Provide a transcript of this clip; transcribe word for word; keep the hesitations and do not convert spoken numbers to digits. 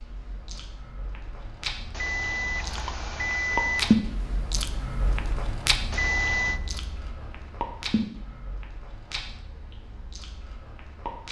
(no speech)